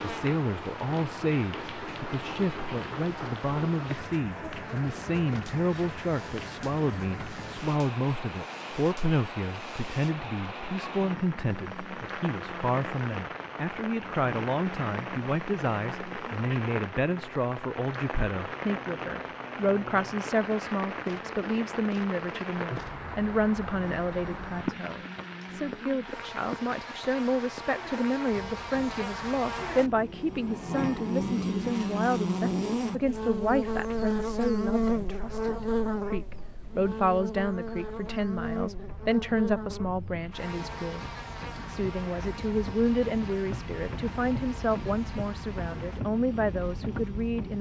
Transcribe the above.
The sailors were all saved, but the ship went right to the bottom of the sea, and the same terrible shark that swallowed me swallowed most of it. Poor Pinocchio pretended to be peaceful and contented, but he was far from that. After he had cried a long time, he wiped his eyes, and then he made a bed of straw for old Geppetto. Snake River. Road crosses several small creeks, but leaves the main river to the north, and runs upon an elevated plateau. Sir Gilbert Charles might have shown more respect to the memory of the friend he has lost, than by keeping his son to listen to his own wild invectives against the wife that friend so loved and trusted. Creek. Road follows down the creek for 10 miles, then turns up a small branch and is good. Soothing was it to his wounded and weary spirit to find himself once more surrounded only by those who could read in